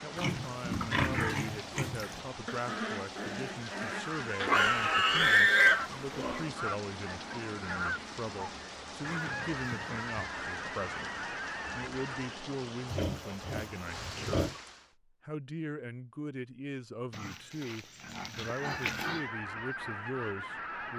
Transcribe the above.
At one time, my mother needed sent out topographical expeditions to survey the United Kingdom, but the priest had always interfered and made trouble, so we had given the thing up for the present. And it would be poor wisdom to antagonize the church. How dear and good it is of you, too, that I want to hear these lips of yours